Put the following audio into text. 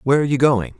Where are you going?